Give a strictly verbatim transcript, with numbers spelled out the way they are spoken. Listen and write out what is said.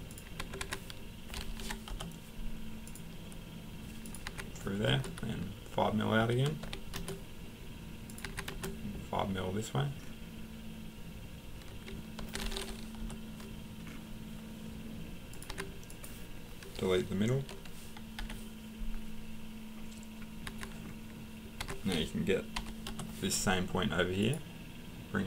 through there, and five mil out again, five mil this way. Delete the middle. Now you can get this same point over here, bring